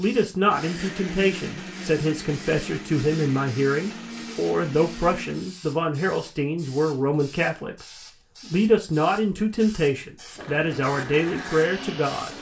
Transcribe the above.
"Lead us not into temptation," said his confessor to him in my hearing; for, though Prussians, the Von Harrelsteins were Roman Catholics. "Lead us not into temptation," that is our daily prayer to God.